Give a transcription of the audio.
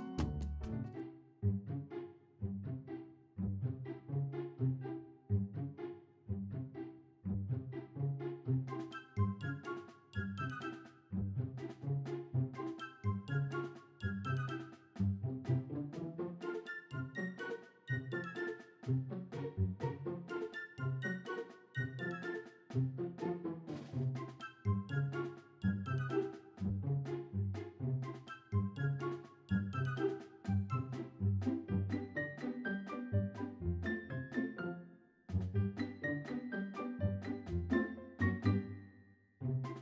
(no speech)